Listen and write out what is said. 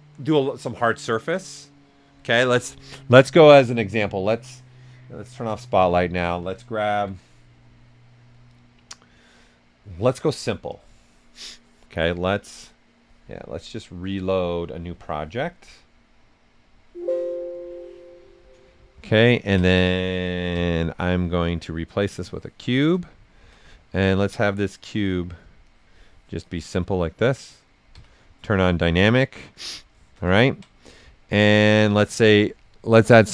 do some hard surface. Okay, let's go as an example. Let's turn off Spotlight now. Let's go simple. Okay, let's just reload a new project. Okay, and then I'm going to replace this with a cube. And let's have this cube just be simple like this. Turn on dynamic. All right. And let's add